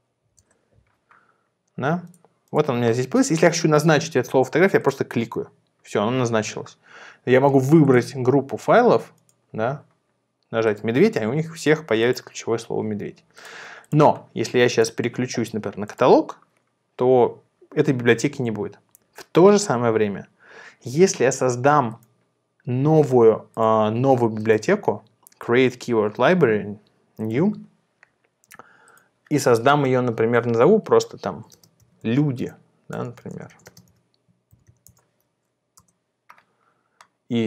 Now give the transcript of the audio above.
Да? Вот он у меня здесь появился. Если я хочу назначить это слово фотография, я просто кликаю. Все, оно назначилось. Я могу выбрать группу файлов, да, нажать «Медведь», и у них всех появится ключевое слово «Медведь». Но если я сейчас переключусь, например, на каталог, то этой библиотеки не будет. В то же самое время, если я создам новую библиотеку, Create Keyword Library, New, и создам ее, например, назову просто там «Люди», да, например.